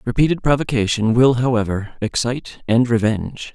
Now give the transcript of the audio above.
Repeated provocation will, however, excite and revenge.